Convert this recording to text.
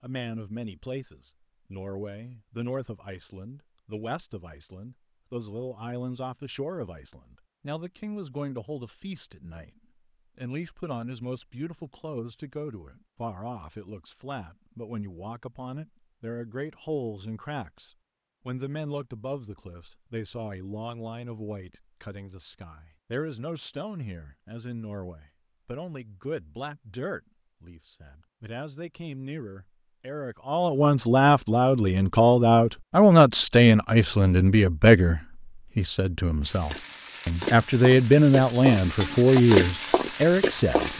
a man of many places: Norway, the north of Iceland, the west of Iceland, those little islands off the shore of Iceland. Now the king was going to hold a feast at night, and Leif put on his most beautiful clothes to go to it. Far off it looks flat, but when you walk upon it, there are great holes and cracks. When the men looked above the cliffs, they saw a long line of white cutting the sky. "There is no stone here, as in Norway, but only good black dirt," Leif said. But as they came nearer, Eric all at once laughed loudly and called out, "I will not stay in Iceland and be a beggar," he said to himself. And after they had been in that land for 4 years, Eric said,